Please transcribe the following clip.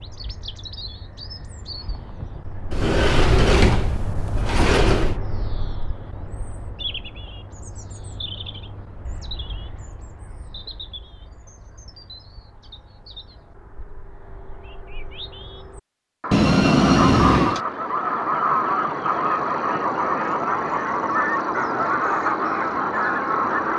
(no speech)